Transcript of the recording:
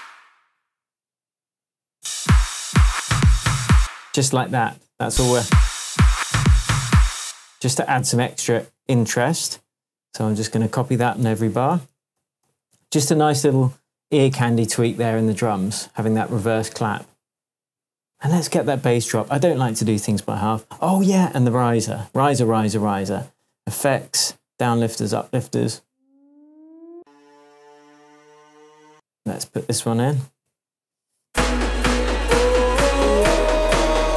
Just like that. That's all we're... Just to add some extra interest. So I'm just going to copy that on every bar. Just a nice little ear candy tweak there in the drums, having that reverse clap. And let's get that bass drop. I don't like to do things by half. Oh yeah, and the riser. Riser, riser, riser. Effects, downlifters, uplifters. Let's put this one in.